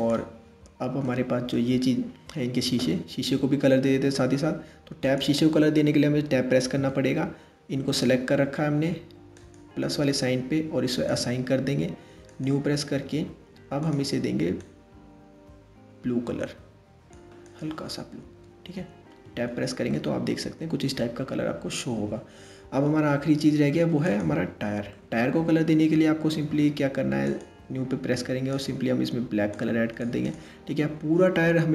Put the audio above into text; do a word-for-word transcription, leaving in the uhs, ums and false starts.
और अब हमारे पास जो ये चीज़ है इनके शीशे शीशे को भी कलर दे देते हैं साथ ही साथ। तो टैब शीशे को कलर देने के लिए हमें टैब प्रेस करना पड़ेगा। इनको सेलेक्ट कर रखा है हमने प्लस वाले साइन पे और इसे असाइन कर देंगे न्यू प्रेस करके। अब हम इसे देंगे ब्लू कलर, हल्का सा ब्लू, ठीक है। टैब प्रेस करेंगे तो आप देख सकते हैं कुछ इस टाइप का कलर आपको शो होगा। अब हमारा आखिरी चीज़ रह गया वो है हमारा टायर। टायर को कलर देने के लिए आपको सिंपली क्या करना है, न्यू पे प्रेस करेंगे और सिंपली हम इसमें ब्लैक कलर ऐड कर देंगे, ठीक है। पूरा टायर हमें